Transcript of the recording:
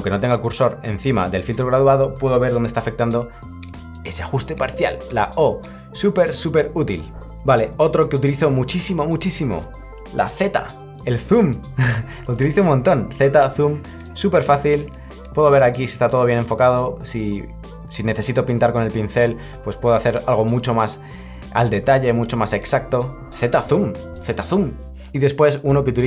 Aunque no tenga el cursor encima del filtro graduado, puedo ver dónde está afectando ese ajuste parcial, la O. Súper útil. Vale, otro que utilizo muchísimo, la Z, el zoom. Lo utilizo un montón. Z, zoom, súper fácil. Puedo ver aquí si está todo bien enfocado. Si necesito pintar con el pincel, pues puedo hacer algo mucho más al detalle, mucho más exacto. Z, zoom. Y después uno que utilizo